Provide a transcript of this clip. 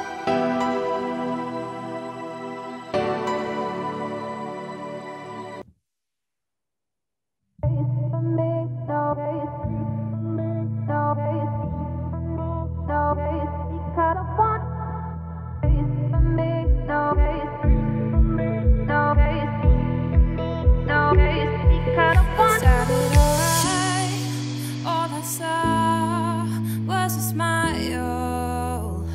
(no speech)